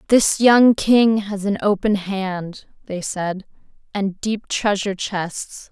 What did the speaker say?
"This young king has an open hand," they said, "and deep treasure chests.